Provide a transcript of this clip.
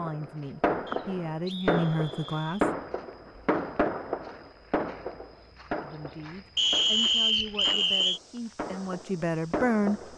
Find me, he added, handing her the glass. Indeed, and tell you what you better keep and what you better burn,